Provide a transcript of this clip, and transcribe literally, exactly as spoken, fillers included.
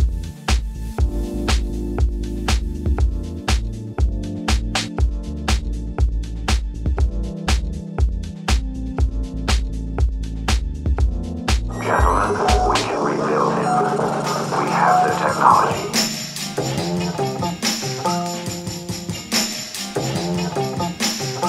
(no speech)